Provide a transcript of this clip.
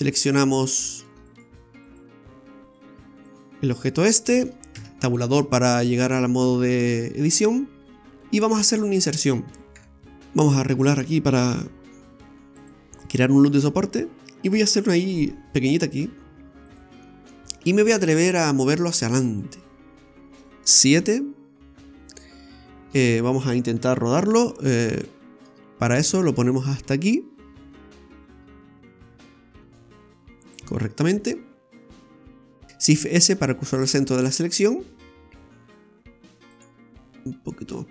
Seleccionamos el objeto este, tabulador para llegar al modo de edición, y vamos a hacerle una inserción. Vamos a regular aquí para crear un loop de soporte, y voy a hacer una ahí pequeñita aquí, y me voy a atrever a moverlo hacia adelante. 7. Vamos a intentar rodarlo. Para eso lo ponemos hasta aquí correctamente. Shift S para cruzar el centro de la selección. Un poquito